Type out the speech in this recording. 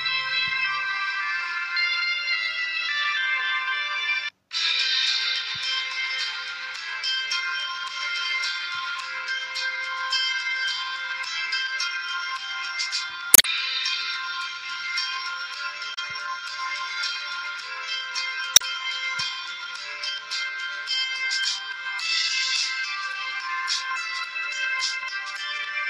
(no speech)